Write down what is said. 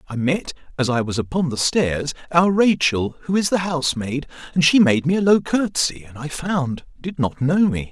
I met, as I was upon the stairs, our Rachel, who is the housemaid, and she made me a low curtsy, and I found did not know me.